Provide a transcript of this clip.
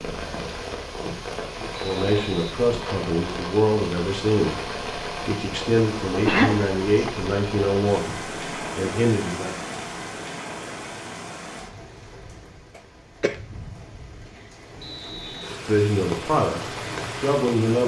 Formation of trust companies the world had ever seen, which extended from 1898 to 1901 and ended in that. Of the product, doubling the number